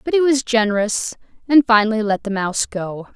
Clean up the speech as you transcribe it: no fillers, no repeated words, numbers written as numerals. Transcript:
but he was generous and finally let the mouse go.